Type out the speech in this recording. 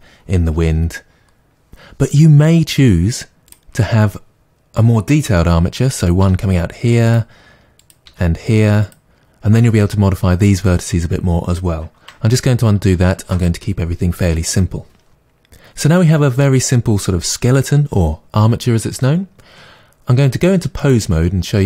in the wind. But you may choose to have a more detailed armature, so one coming out here and here, and then you'll be able to modify these vertices a bit more as well. I'm just going to undo that. I'm going to keep everything fairly simple. So now we have a very simple sort of skeleton, or armature as it's known. I'm going to go into pose mode and show